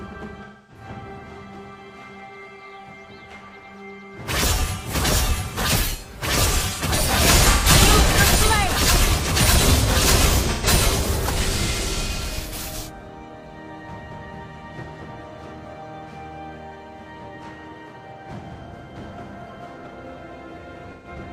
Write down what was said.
(no speech)